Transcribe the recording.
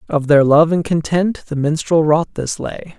Of their love and content the minstrel wrought this lay.